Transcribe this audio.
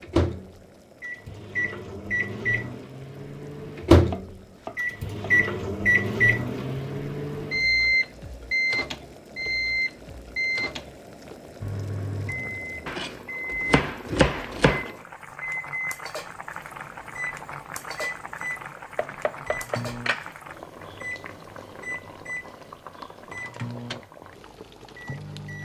(no speech)